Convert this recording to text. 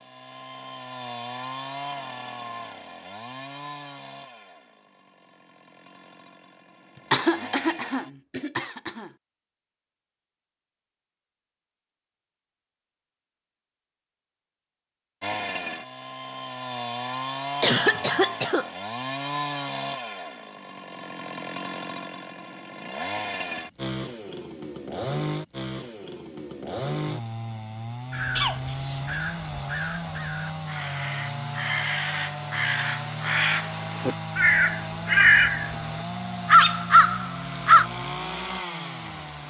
(no speech)